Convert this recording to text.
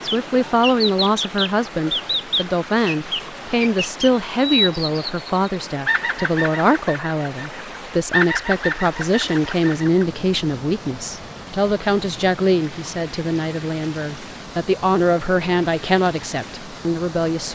Swiftly following the loss of her husband, the Dauphin, came the still heavier blow of her father's death. To the Lord Arkell, however, this unexpected proposition came as an indication of weakness. "Tell the Countess Jacqueline," he said to the Knight of Leyenburg, "that the honour of her hand I cannot accept." And the rebellious